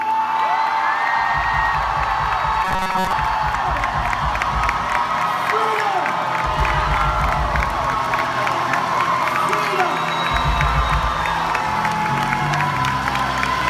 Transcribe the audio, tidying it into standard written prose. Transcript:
(no speech)